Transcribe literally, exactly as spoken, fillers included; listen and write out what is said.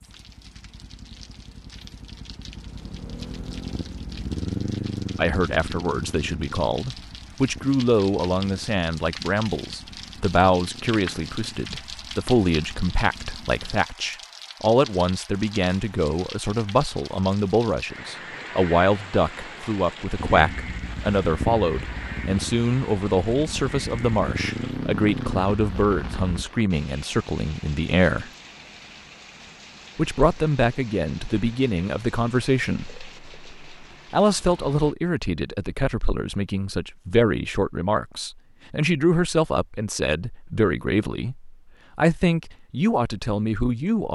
I heard afterwards they should be called, which grew low along the sand like brambles, the boughs curiously twisted, the foliage compact like thatch. All at once there began to go a sort of bustle among the bulrushes. A wild duck flew up with a quack, another followed, and soon over the whole surface of the marsh a great cloud of birds hung screaming and circling in the air. Which brought them back again to the beginning of the conversation. Alice felt a little irritated at the caterpillars making such very short remarks, and she drew herself up and said, very gravely, "I think you ought to tell me who you